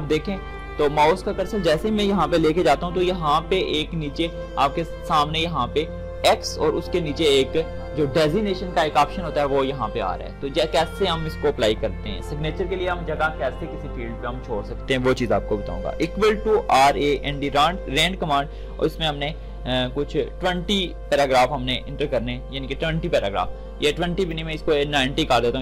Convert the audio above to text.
देखें तो माउस का कर्सर जैसे मैं यहाँ पे लेके जाता हूँ तो यहाँ पे एक नीचे आपके सामने यहाँ पे X और उसके नीचे एक जो डेजिग्नेशन का एक ऑप्शन होता है वो यहाँ पे आ रहा है। तो कैसे हम इसको अप्लाई करते हैं, सिग्नेचर के लिए हम जगह कैसे किसी फील्ड पे हम छोड़ सकते हैं वो चीज आपको बताऊंगा। Equal to RAND Rand command, और इसमें हमने कुछ 20 पैराग्राफ हमने इंटर करने, यानी कि 20 पैराग्राफ, ये 20 भी नहीं, मैं इसको 90 कर देता हूँ।